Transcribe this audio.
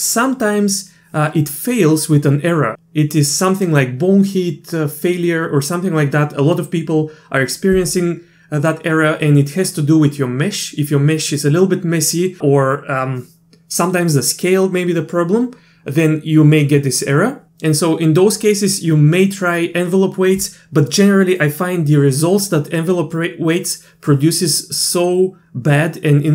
sometimes it fails with an error. It is something like bonehead failure or something like that. A lot of people are experiencing that error, and it has to do with your mesh. If your mesh is a little bit messy, or sometimes the scale may be the problem, then you may get this error. And so in those cases, you may try envelope weights, but generally I find the results that envelope weights produces so bad and